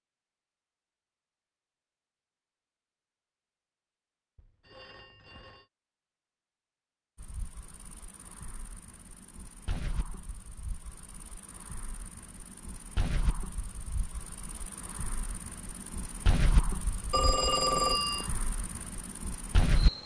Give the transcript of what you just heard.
(no speech)